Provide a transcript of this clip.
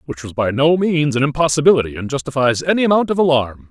which was by no means an impossibility and justifies any amount of alarm.